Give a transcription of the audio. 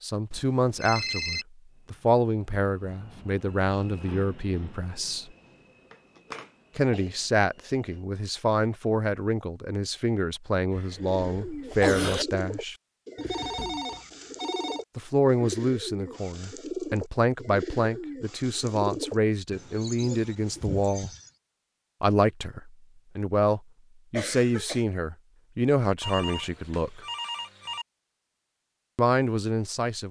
Some 2 months afterward, the following paragraph made the round of the European press. Kennedy sat thinking with his fine forehead wrinkled and his fingers playing with his long, fair mustache. The flooring was loose in the corner, and plank by plank the two savants raised it and leaned it against the wall. I liked her, and well, you say you've seen her. You know how charming she could look. Her mind was an incisive